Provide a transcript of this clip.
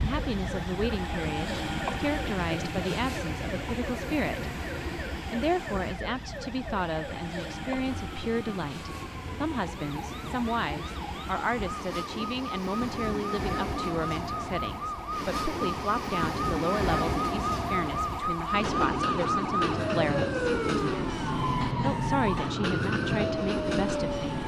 happiness of the waiting period is characterized by the absence of a critical spirit, and therefore is apt to be thought of as an experience of pure delight. Some husbands, some wives, are artists at achieving and momentarily living up to romantic settings, but quickly flop down to the lower levels of decent fairness between the high spots of their sentimental flare-ups. Felt sorry that she had not tried to make the best of things.